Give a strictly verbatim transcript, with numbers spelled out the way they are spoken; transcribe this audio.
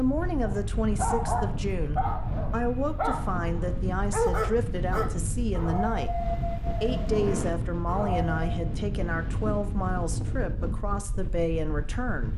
The morning of the twenty-sixth of June, I awoke to find that the ice had drifted out to sea in the night, eight days after Molly and I had taken our twelve miles trip across the bay and returned.